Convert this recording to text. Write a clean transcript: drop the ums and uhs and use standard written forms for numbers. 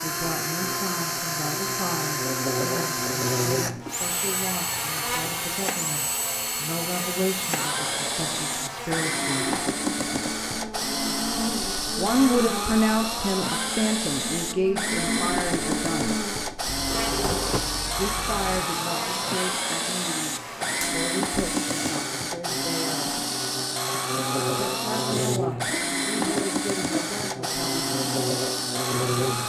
We've got new Thompson by the time. Special launch inside of the government. No revelation of this suspected conspiracy. One would have pronounced him a phantom engaged in firing a gun. This fire did not displace activity or report not the first day off.